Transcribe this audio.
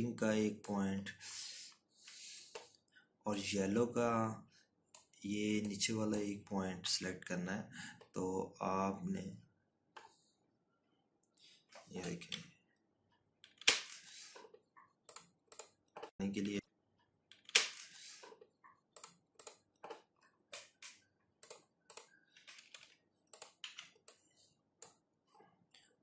Green का 1 point और yellow का ये नीचे वाला 1 पॉइंट सिलेक्ट करना है। तो आपने ये देखें के लिए